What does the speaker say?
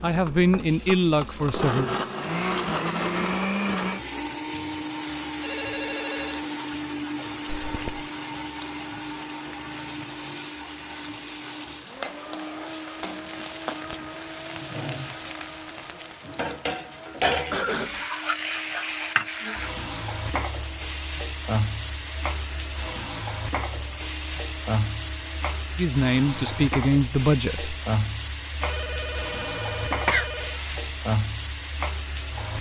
I have been in ill luck for several... his name to speak against the budget.